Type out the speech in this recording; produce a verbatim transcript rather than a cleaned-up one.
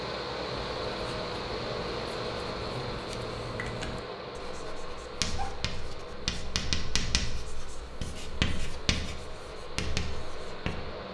(no speech)